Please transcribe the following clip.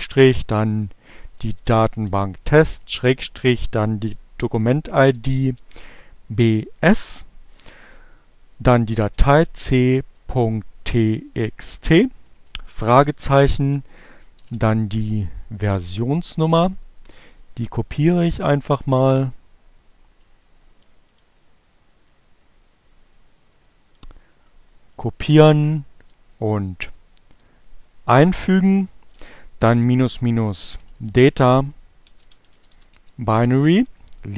dann die Datenbank Test / dann die Dokument-ID BS, dann die Datei c.txt, Fragezeichen, dann die Versionsnummer, die kopiere ich einfach mal. Kopieren und einfügen, dann --data binary